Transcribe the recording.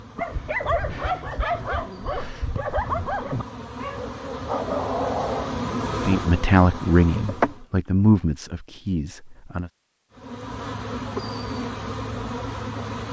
Faint metallic ringing, like the movements of keys on a